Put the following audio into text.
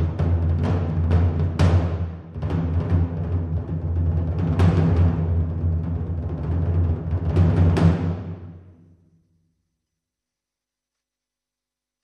(no speech)